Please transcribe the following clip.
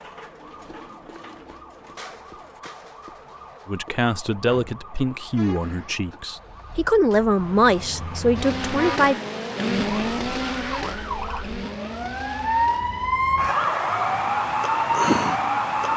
Would cast a delicate pink hue on her cheeks. He couldn't live on mice, so he took 25...